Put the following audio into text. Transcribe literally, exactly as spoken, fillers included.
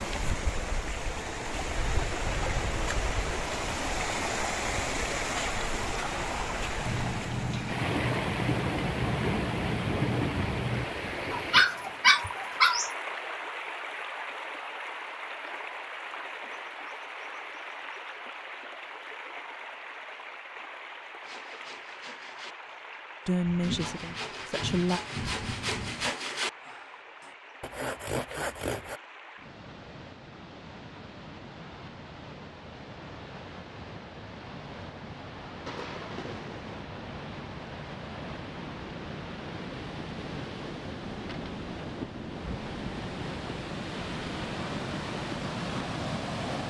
Doing measures again. Such a lack.